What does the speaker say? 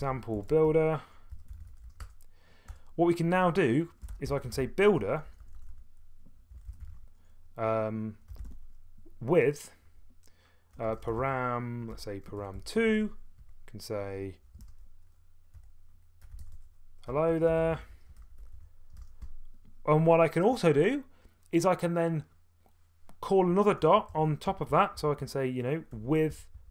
example builder. What we can now do is I can say builder with param, let's say param2, can say hello there. And what I can also do is I can then call another dot on top of that, so I can say, you know, with